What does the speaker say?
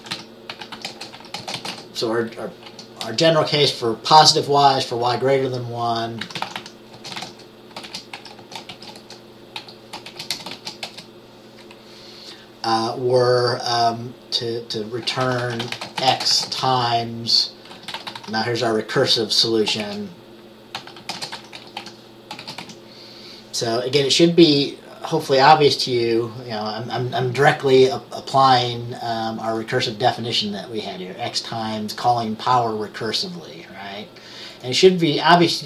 So our general case for positive y's, for y greater than 1, were to return x times, now here's our recursive solution. So again, it should be hopefully obvious to you. You know, I'm directly applying our recursive definition that we had here, x times calling power recursively, right? And it should be obvious